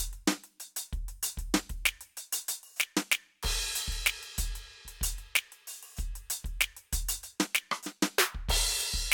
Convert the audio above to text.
(no speech)